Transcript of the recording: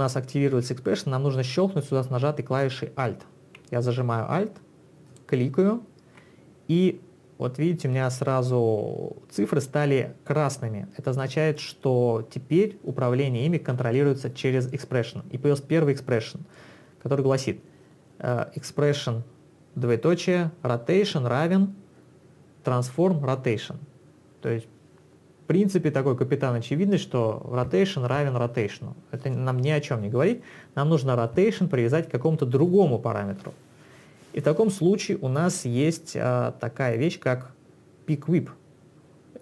У нас активируется Expression, нам нужно щелкнуть сюда с нажатой клавишей Alt. Я зажимаю Alt, кликаю, и вот видите, у меня сразу цифры стали красными. Это означает, что теперь управление ими контролируется через Expression. И появился первый Expression, который гласит Expression, двоеточие, Rotation равен Transform Rotation. То есть в принципе, такой капитан очевидность, что rotation равен rotation. Это нам ни о чем не говорит. Нам нужно rotation привязать к какому-то другому параметру. И в таком случае у нас есть такая вещь, как peak whip.